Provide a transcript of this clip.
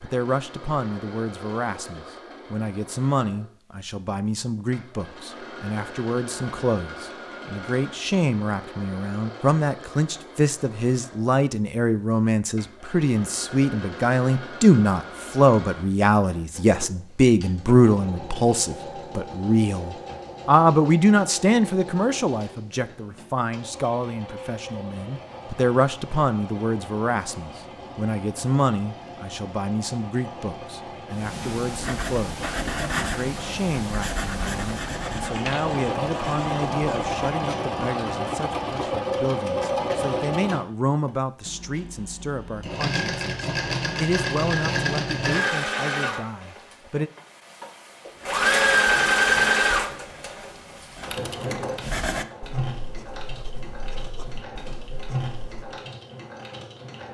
There rushed upon me the words of Erasmus, "When I get some money, I shall buy me some Greek books, and afterwards some clothes." And a great shame wrapped me around. From that clenched fist of his, light and airy romances, pretty and sweet and beguiling, do not flow but realities, yes, big and brutal and repulsive, but real. "Ah, but we do not stand for the commercial life," object the refined, scholarly, and professional men. But there rushed upon me the words of Erasmus, "When I get some money, I shall buy me some Greek books, and afterwards some clothes." A great shame wrapped me around, and so now we have hit upon the idea of shutting up the beggars in such precious buildings, so that they may not roam about the streets and stir up our consciences. It is well enough to let the ape and tiger die, but it...